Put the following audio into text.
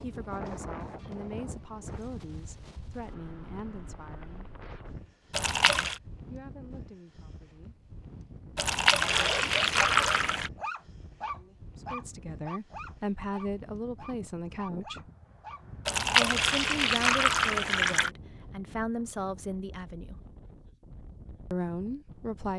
He forgot himself in the maze of possibilities, threatening and inspiring. You haven't looked at me properly. Sports together and patted a little place on the couch. They had simply rounded a curve in the road and found themselves in the avenue. Your own, replied